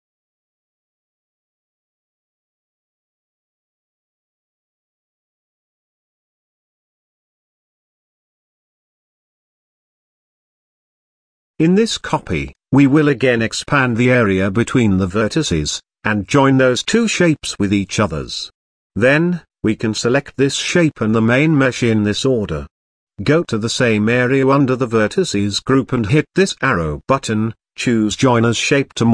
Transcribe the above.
In this copy, we will again expand the area between the vertices, and join those two shapes with each others. Then, we can select this shape and the main mesh in this order. Go to the same area under the vertices group and hit this arrow button, choose Join as Shape to